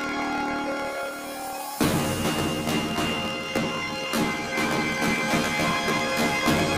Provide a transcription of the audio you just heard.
(no speech)